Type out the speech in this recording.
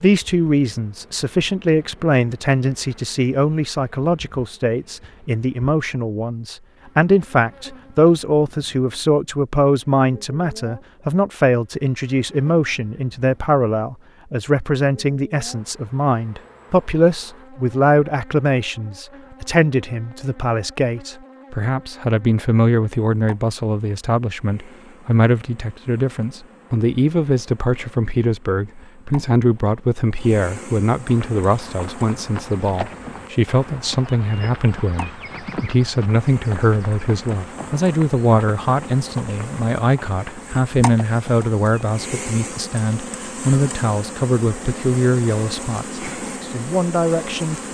These two reasons sufficiently explain the tendency to see only psychological states in the emotional ones, and in fact, those authors who have sought to oppose mind to matter have not failed to introduce emotion into their parallel as representing the essence of mind. Populace, with loud acclamations, attended him to the palace gate. Perhaps, had I been familiar with the ordinary bustle of the establishment, I might have detected a difference. On the eve of his departure from Petersburg, Prince Andrew brought with him Pierre, who had not been to the Rostovs once since the ball. She felt that something had happened to him, but he said nothing to her about his love. As I drew the water hot instantly, my eye caught, half in and half out of the wire basket beneath the stand, one of the towels covered with peculiar yellow spots. In one direction,